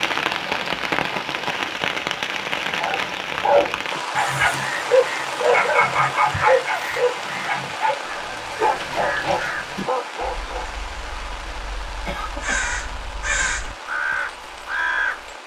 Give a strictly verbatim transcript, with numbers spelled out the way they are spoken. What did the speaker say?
(no speech)